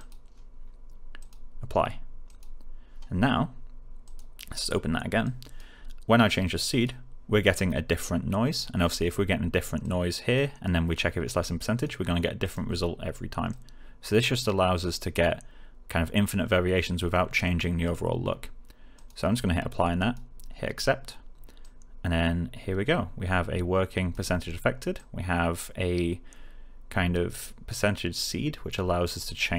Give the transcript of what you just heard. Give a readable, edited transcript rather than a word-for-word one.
Apply. And now, let's open that again. When I change the seed, we're getting a different noise. And obviously if we're getting a different noise here, and then we check if it's less than percentage, we're going to get a different result every time. So this just allows us to get kind of infinite variations without changing the overall look. So I'm just going to hit apply on that, hit accept. And then here we go. We have a working percentage affected. We have a kind of percentage seed, which allows us to change